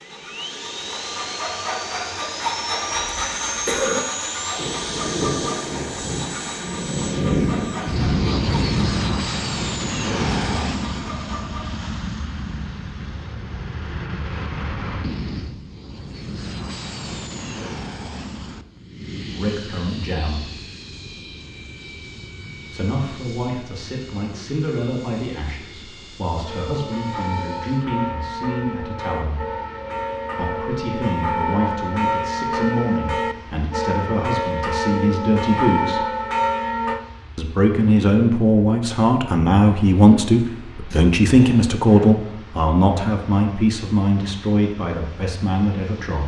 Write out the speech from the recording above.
Jam. It's enough for a wife to sit like Cinderella by the ashes, whilst her husband under duty is singing at a tavern. A pretty thing for a wife to wake at 6 in the morning, and instead of her husband to see his dirty boots. He has broken his own poor wife's heart, and now he wants to. But don't you think it, Mr. Caudle? I'll not have my peace of mind destroyed by the best man that ever trod.